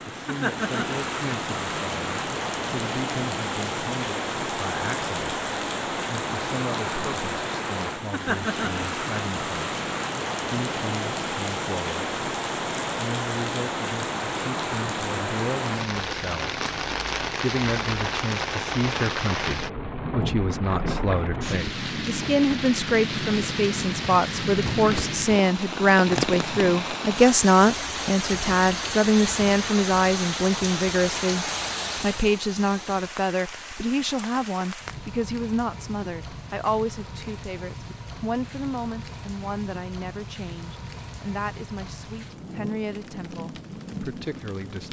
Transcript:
Between the temple hints of the stars, for the beacon had been planted by accident, and for some other purpose than the plausible explained hiding place, new planets came forward. And as a result of this, the chief peninsula boiled and nearly fell, giving Edward a chance to seize their country, which he was not slow to take. The skin had been scraped from his face in spots where the coarse sand had ground its way through. "I guess not," answered Tad, rubbing the sand from his eyes and blinking vigorously. "My page has knocked out a feather, but he shall have one, because he was not smothered. I always have two favorites, one for the moment and one that I never change, and that is my sweet Henrietta Temple." Particularly